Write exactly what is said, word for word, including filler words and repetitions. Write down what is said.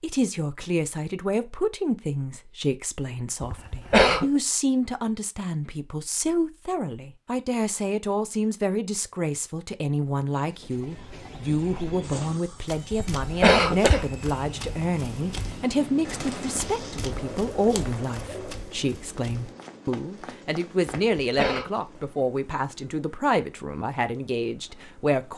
It is your clear-sighted way of putting things, she explained softly. You seem to understand people so thoroughly. I dare say it all seems very disgraceful to anyone like you. You who were born with plenty of money and have never been obliged to earn any, and have mixed with respectable people all your life, she exclaimed. Ooh, and it was nearly eleven o'clock before we passed into the private room I had engaged, where